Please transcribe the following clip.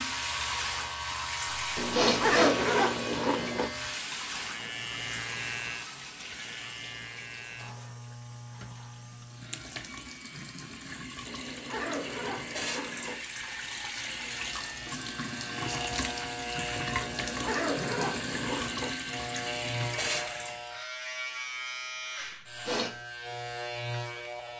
(no speech)